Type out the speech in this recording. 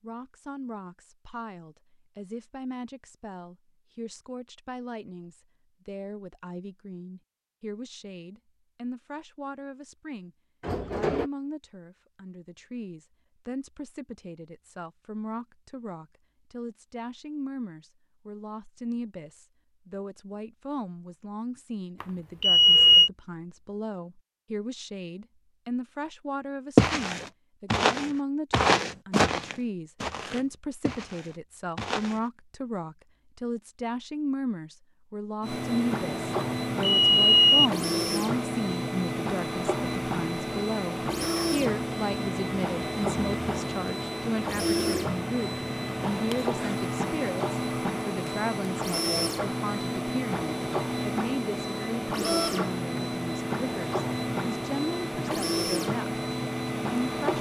Rocks on rocks piled, as if by magic spell, here scorched by lightnings, there with ivy green. Here was shade, and the fresh water of a spring, glided among the turf under the trees, thence precipitated itself from rock to rock, till its dashing murmurs were lost in the abyss, though its white foam was long seen amid the darkness of the pines below. Here was shade, and the fresh water of a spring, that gliding among the turf under the trees, thence precipitated itself from rock to rock, till its dashing murmurs were lost in the abyss, though its white foam was long seen amid the darkness of the pines below. Here light was admitted, and smoke was charged to an aperture in the roof, and here the scent of spirits, for the traveling smugglers who haunted the pyramid, had made this very people familiar with the use of liquors, was generally perceptible enough. In the fresh